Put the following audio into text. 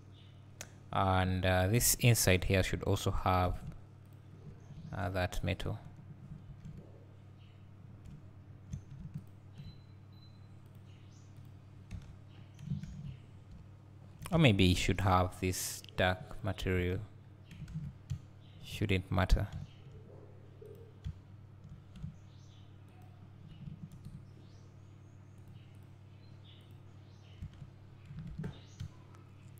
and this inside here should also have that metal. Or maybe you should have this dark material. Shouldn't matter.